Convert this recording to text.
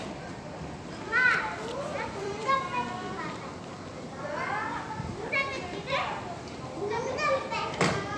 (no speech)